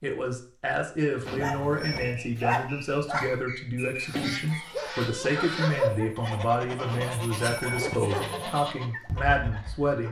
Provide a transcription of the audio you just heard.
It was as if Leonora and Nancy banded themselves together to do execution for the sake of humanity upon the body of a man who was at their disposal, talking, maddened, sweating,